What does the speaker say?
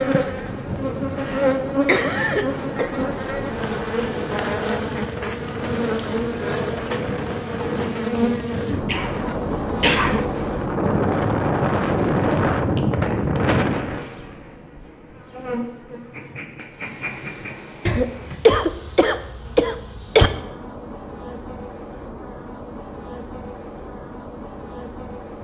(no speech)